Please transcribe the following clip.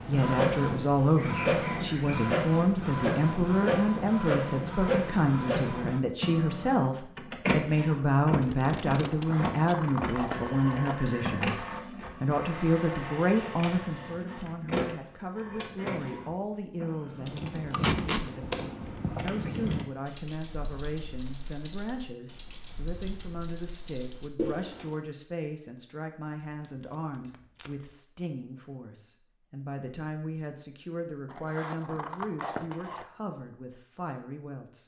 Yet after it was all over, she was informed that the Emperor and Empress had spoken kindly to her, and that she herself had made her bow and backed out of the room admirably for one in her position, and ought to feel that the great honor conferred upon her had covered with glory all the ills and embarrassments she had seen. No sooner would I commence operations than the branches, slipping from under the stick, would brush George's face and strike my hands and arms with stinging force, and by the time we had secured the required number of roots we were covered with fiery welts.